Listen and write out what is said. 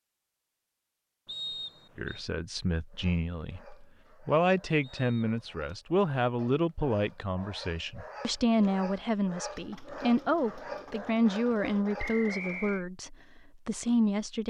said Smith genially. "While I take 10 minutes rest, we'll have a little polite conversation." I understand now what heaven must be. And the grandeur and repose of the words. The same yesterday